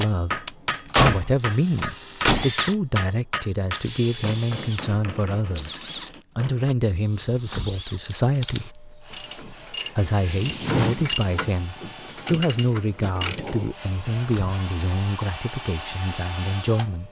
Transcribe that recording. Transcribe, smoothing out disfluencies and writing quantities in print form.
love, by whatever means, is so directed as to give him a concern for others, and to render him serviceable to society. As I hate or despise him who has no regard to anything beyond his own gratifications and enjoyments.